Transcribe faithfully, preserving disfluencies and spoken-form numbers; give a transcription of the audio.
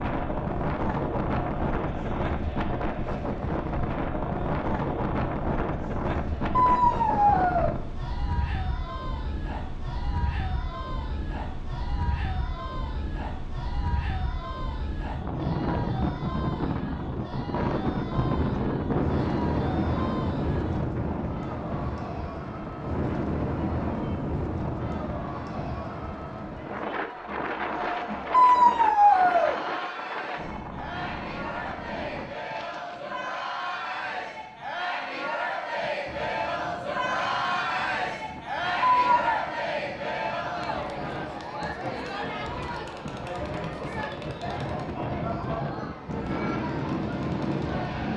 (no speech)